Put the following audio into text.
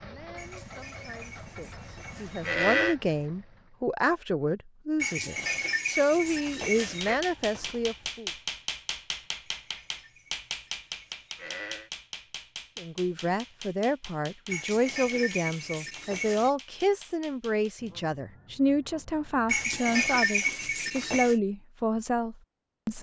Men sometimes think he has won the game who afterward loses it. So he is manifestly a fool. And Guivrat, for their part, rejoice over the damsel as they all kiss and embrace each other. She knew just how fast to turn for others, so slowly for herself.